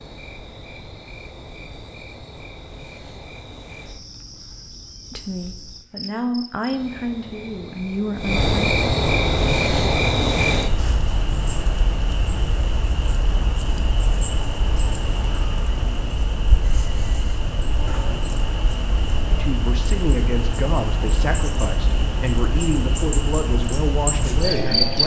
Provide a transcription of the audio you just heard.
To me. But now I am kind to you, and you are unkind. Were sinning against God, they sacrificed, and were eating before the blood was well washed away, and the